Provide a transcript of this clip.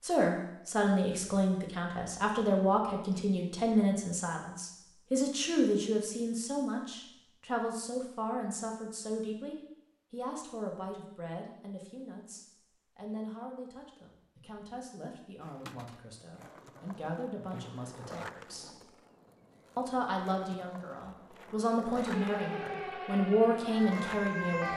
"Sir," suddenly exclaimed the Countess, after their walk had continued 10 minutes in silence, "is it true that you have seen so much, travelled so far, and suffered so deeply?" He asked for a bite of bread and a few nuts, and then hardly touched them. The Countess left the arm of Monte Cristo and gathered a bunch of musketeers. Malta, I loved a young girl, was on the point of marrying her, when war came and carried me away.